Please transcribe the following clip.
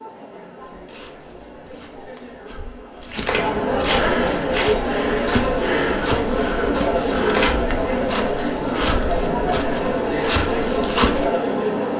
(no speech)